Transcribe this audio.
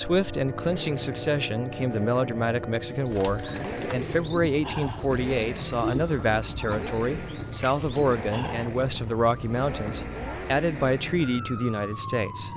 Swift and clinching succession came the melodramatic Mexican War, and February 1848 saw another vast territory, south of Oregon and west of the Rocky Mountains, added by treaty to the United States.